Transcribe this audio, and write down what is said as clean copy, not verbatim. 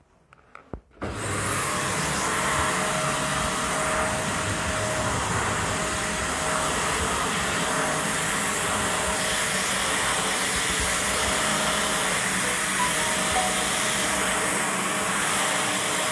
(no speech)